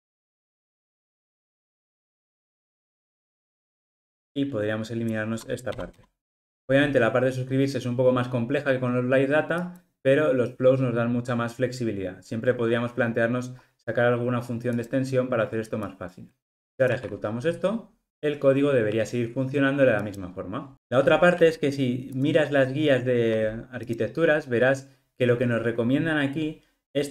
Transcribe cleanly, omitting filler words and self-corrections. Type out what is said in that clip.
Y podríamos eliminarnos esta parte. Obviamente la parte de suscribirse es un poco más compleja que con los Live Data, pero los flows nos dan mucha más flexibilidad. Siempre podríamos plantearnos sacar alguna función de extensión para hacer esto más fácil. Si ahora ejecutamos esto, el código debería seguir funcionando de la misma forma. La otra parte es que si miras las guías de arquitecturas, verás que lo que nos recomiendan aquí es